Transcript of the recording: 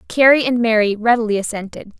Carrie and Mary readily assented.